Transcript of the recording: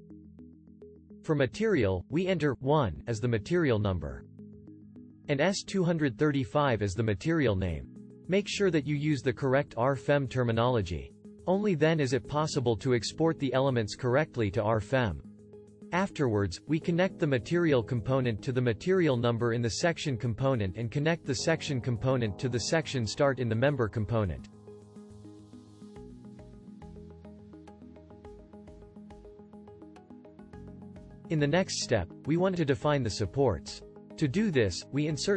For material, we enter 1 as the material number and S235 as the material name. Make sure that you use the correct RFEM terminology. Only then is it possible to export the elements correctly to RFEM. Afterwards, we connect the material component to the material number in the section component and connect the section component to the section start in the member component. In the next step, we want to define the supports. To do this, we insert